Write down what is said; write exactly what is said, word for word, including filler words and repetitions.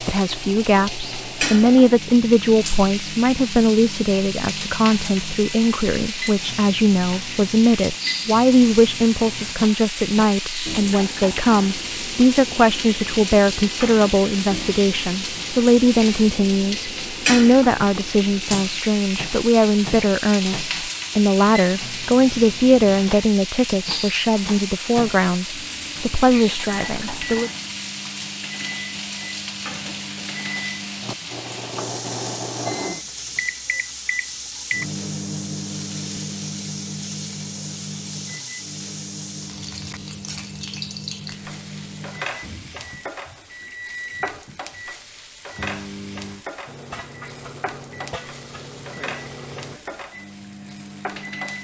It has few gaps, and many of its individual points might have been elucidated as to content through inquiry, which, as you know, was omitted. Why these wish impulses come just at night, and whence they come, these are questions which will bear considerable investigation. The lady then continues, I know that our decision sounds strange, but we are in bitter earnest. In the latter, going to the theater and getting the tickets were shoved into the foreground. The pleasure striving, the